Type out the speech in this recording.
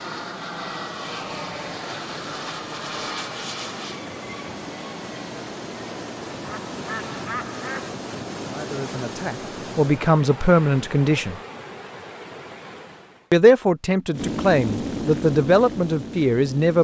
Either as an attack or becomes a permanent condition. We are therefore tempted to claim that the development of fear is never